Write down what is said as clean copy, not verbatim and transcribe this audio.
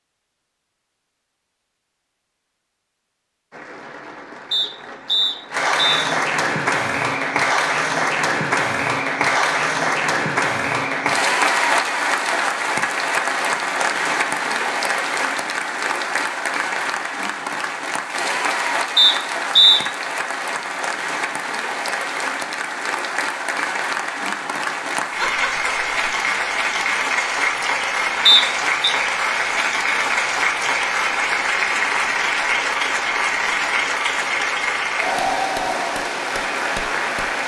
(no speech)